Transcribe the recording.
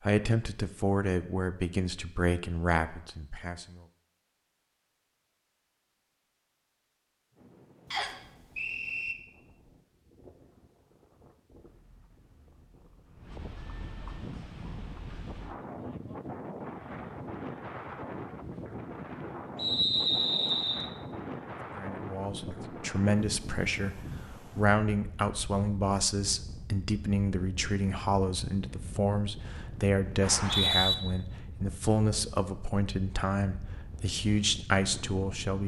I attempted to forward it where it begins to break in rapids and passing over. Granite walls with tremendous pressure, rounding outswelling bosses and deepening the retreating hollows into the forms they are destined to have when, in the fullness of appointed time, the huge ice tool shall be